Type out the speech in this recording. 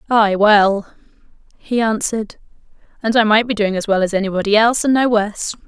"Aye, well," he answered, "and I might be doing as well as anybody else and no worse.